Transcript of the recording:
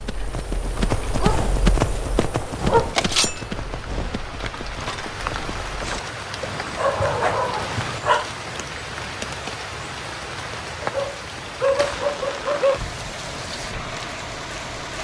(no speech)